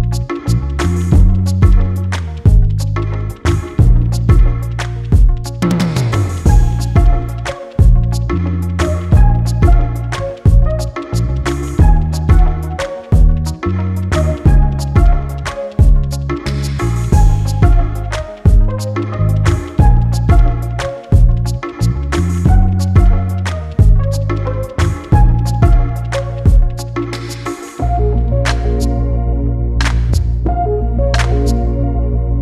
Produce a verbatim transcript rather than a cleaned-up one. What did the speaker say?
(no speech)